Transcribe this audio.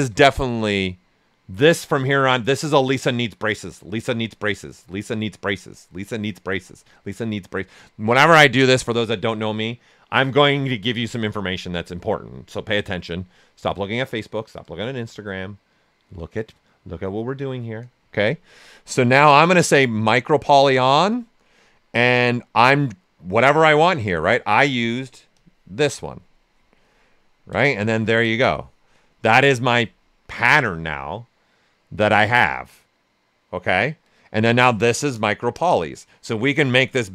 is definitely this from here on. This is a Lisa needs braces. Lisa needs braces. Lisa needs braces. Lisa needs braces. Lisa needs braces. Whenever I do this, for those that don't know me, I'm going to give you some information that's important. So pay attention. Stop looking at Facebook. Stop looking at Instagram. Look at what we're doing here. Okay. So now I'm going to say micro poly on, and I'm whatever I want here, right? I used this one, right? And then there you go. That is my pattern now that I have. Okay. And then now this is micro polys. So we can make this